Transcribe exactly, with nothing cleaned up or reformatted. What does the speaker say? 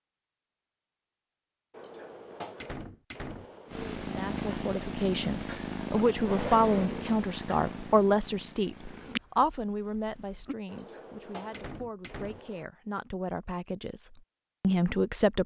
Natural fortifications, of which we were following the counterscarp, or lesser steep. Often we were met by streams, which we had to ford with great care not to wet our packages. Him to accept a